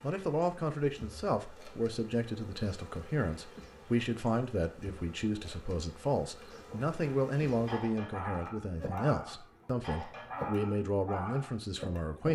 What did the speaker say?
But if the law of contradiction itself were subjected to the test of coherence, we should find that, if we choose to suppose it false, nothing will any longer be incoherent with anything else. Something, we may draw wrong inferences from our acquaintance,